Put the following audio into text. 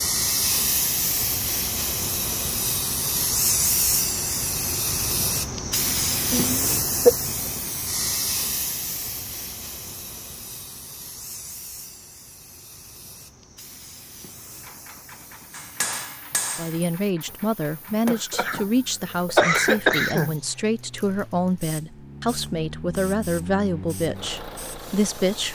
While the enraged mother managed to reach the house in safety and went straight to her own bed, housemate with a rather valuable bitch. This bitch